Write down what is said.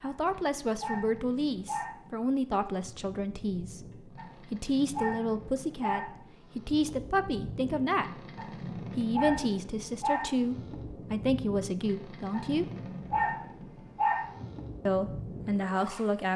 How thoughtless was Roberto Liz, for only thoughtless children tease. He teased the little pussycat, he teased the puppy, think of that. He even teased his sister too. I think he was a goop, don't you? And the house to look after.